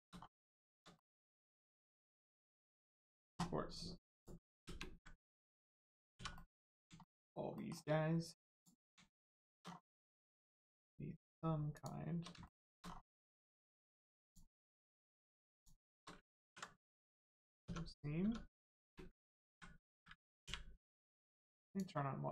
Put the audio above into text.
Of course. All these guys need some kind of scene. And turn on what?